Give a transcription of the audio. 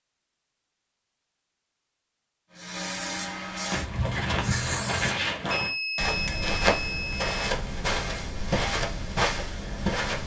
(no speech)